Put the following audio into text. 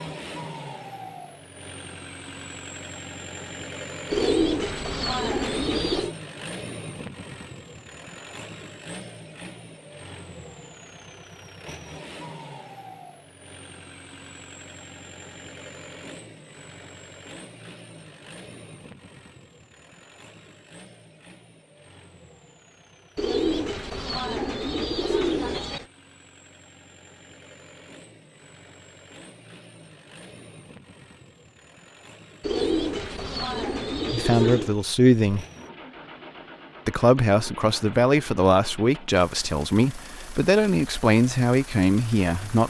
Found it a little soothing. The clubhouse across the valley for the last week, Jarvis tells me, but that only explains how he came here, not